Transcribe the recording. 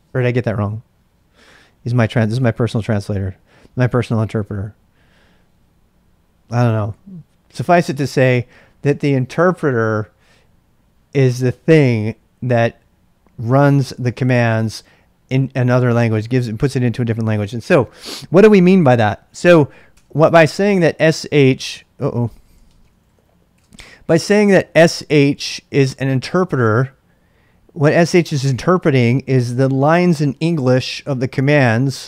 Or did I get that wrong? This is my personal translator, my personal interpreter. I don't know. Suffice it to say that the interpreter is the thing that runs the commands in another language, puts it into a different language. And so what do we mean by that? So by saying that SH, by saying that SH is an interpreter, what SH is interpreting is the lines in English of the commands